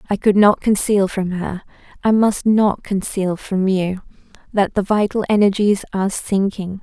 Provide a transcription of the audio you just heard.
I could not conceal from her, I must not conceal from you, that the vital energies are sinking.